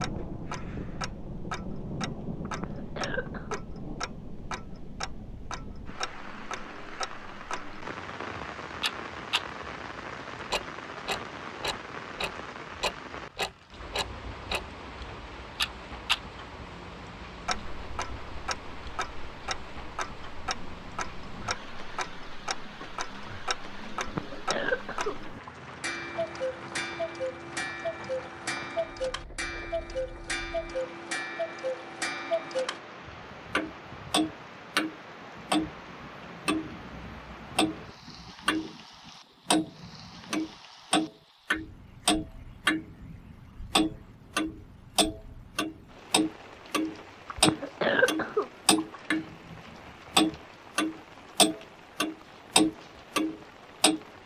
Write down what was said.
(no speech)